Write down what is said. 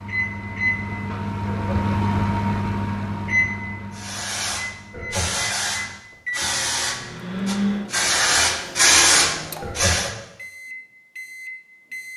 (no speech)